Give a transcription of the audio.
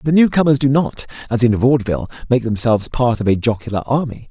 The newcomers do not, as in vaudeville, make themselves part of a jocular army.